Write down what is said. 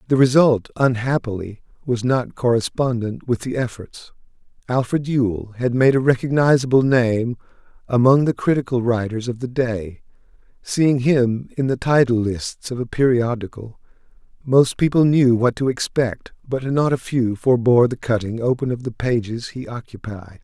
The result, unhappily, was not correspondent with the efforts. Alfred Yule had made a recognizable name among the critical writers of the day. Seeing him in the title lists of a periodical, most people knew what to expect, but not a few forbore the cutting open of the pages he occupied.